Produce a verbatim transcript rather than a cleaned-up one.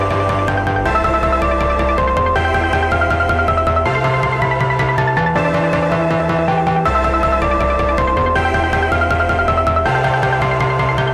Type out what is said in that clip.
(no speech)